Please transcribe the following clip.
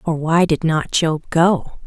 Or why did not Job go?